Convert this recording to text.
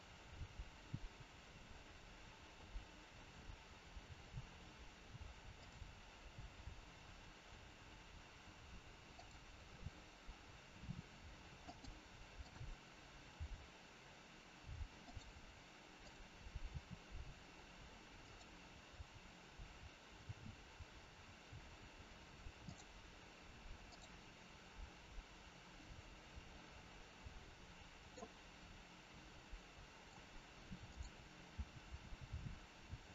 (no speech)